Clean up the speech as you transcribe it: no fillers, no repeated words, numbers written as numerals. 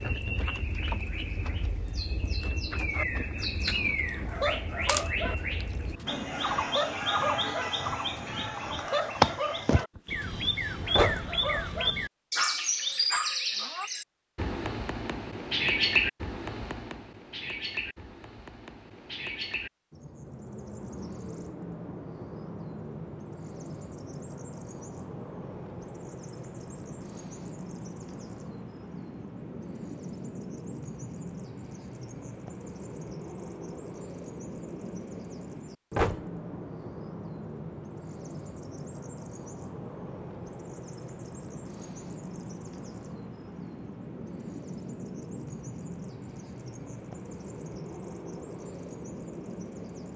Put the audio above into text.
(no speech)